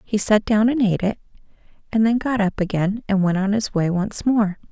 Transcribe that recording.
He sat down and ate it, and then got up again and went on his way once more.